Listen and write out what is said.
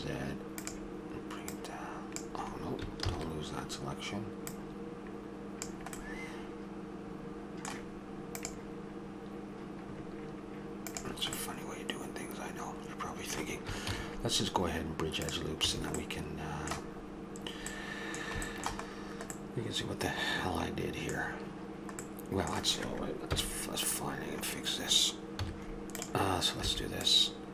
Z. Oh no, don't lose that selection. That's a funny way of doing things, I know. You're probably thinking, let's just go ahead and bridge edge loops and then we can see what the hell I did here. Well, that's all right. That's fine. I can fix this. So let's do this.